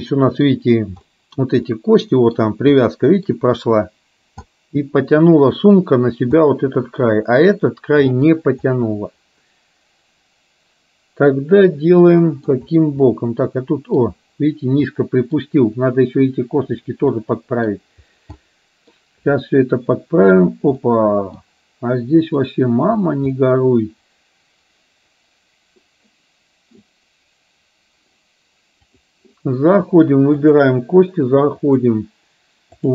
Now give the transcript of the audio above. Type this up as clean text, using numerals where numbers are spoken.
Здесь у нас, видите, вот эти кости, вот там привязка, видите, прошла. И потянула сумка на себя вот этот край. А этот край не потянула. Тогда делаем каким боком. Так, а тут, о, видите, низко припустил. Надо еще эти косточки тоже подправить. Сейчас все это подправим. Опа. А здесь вообще, мама, не горуй. Заходим, выбираем кости, заходим.